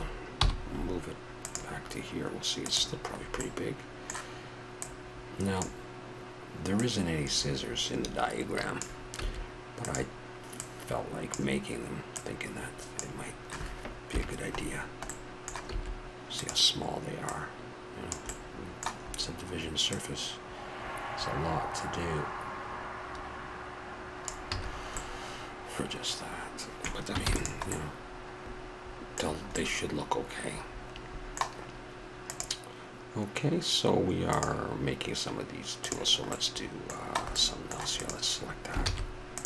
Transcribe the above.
Move it back to here. We'll see. It's still probably pretty big. Now, there isn't any scissors in the diagram, but I felt like making them, thinking that it might be a good idea. See how small they are. You know, subdivision surface. It's a lot to do for just that. But I mean, you know, they should look okay. Okay, so we are making some of these tools. So let's do something else here. Let's select that.